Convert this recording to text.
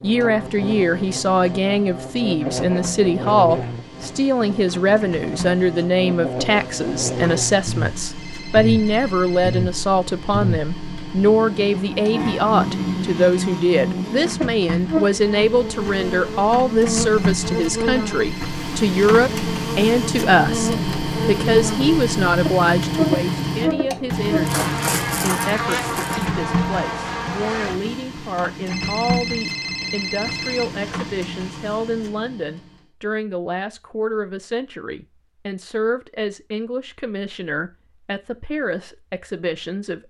Year after year, he saw a gang of thieves in the city hall stealing his revenues under the name of taxes and assessments, but he never led an assault upon them, nor gave the aid he ought to those who did. This man was enabled to render all this service to his country, to Europe, and to us, because he was not obliged to waste any of his energy in efforts to keep his place. Won a leading part in all the industrial exhibitions held in London during the last quarter of a century, and served as English commissioner at the Paris exhibitions of